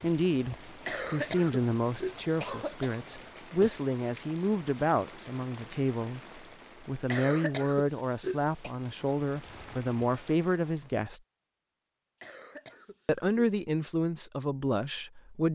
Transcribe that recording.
Indeed, he seemed in the most cheerful spirits, whistling as he moved about among the tables, with a merry word or a slap on the shoulder for the more favoured of his guests. That under the influence of a blush would